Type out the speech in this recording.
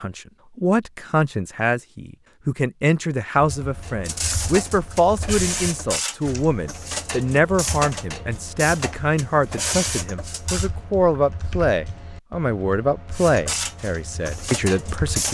conscience. What conscience has he who can enter the house of a friend, whisper falsehood and insult to a woman that never harmed him, and stab the kind heart that trusted him? It was a quarrel about play. On my word, about play, Harry said. Nature that persecutes